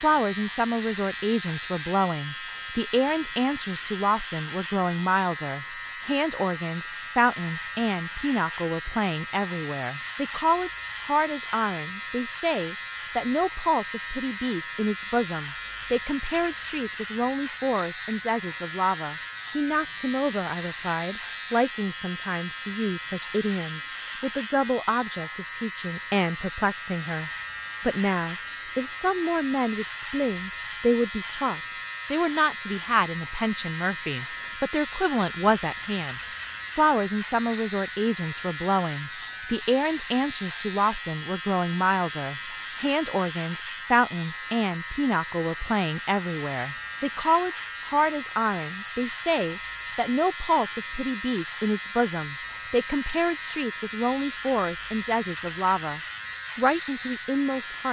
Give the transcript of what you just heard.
flowers in summer resort agents were blowing. The air and answers to Lawson were growing milder. Hand organs, fountains, and pinochle were playing everywhere. They call it hard as iron. They say that no pulse of pity beats in its bosom. They compare its streets with lonely forests and deserts of lava. He knocked him over, I replied, liking sometimes to use such idioms, with the double object of teaching and perplexing her. But now, if some more men would spling, they would be taught. They were not to be had in the Pension Murphy, but their equivalent was at hand. Flowers in summer resort agents were blowing. The air and answers to Lawson were growing milder. Hand organs, fountains, and pinochle were playing everywhere. They call it hard as iron. They say that no pulse of pity beats in its bosom. They compare its streets with lonely forests and deserts of lava. Right into the inmost heart